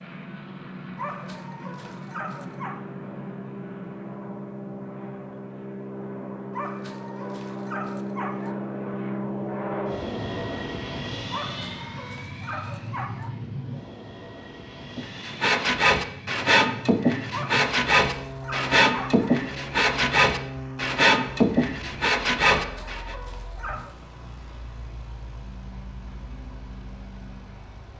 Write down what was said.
(no speech)